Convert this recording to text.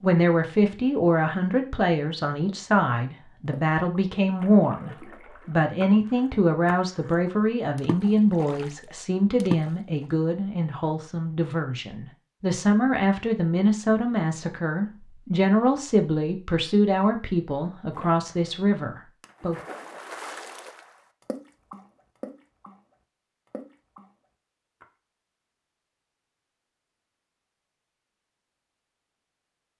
When there were 50 or 100 players on each side, the battle became warm, but anything to arouse the bravery of Indian boys seemed to them a good and wholesome diversion. The summer after the Minnesota Massacre, General Sibley pursued our people across this river.